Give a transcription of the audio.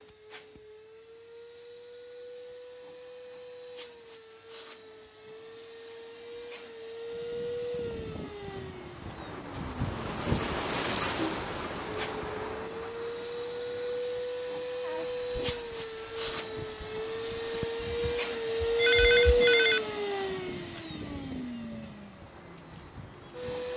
(no speech)